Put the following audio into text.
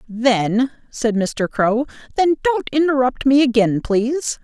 "Then," said Mr. Crow, "then don't interrupt me again, please.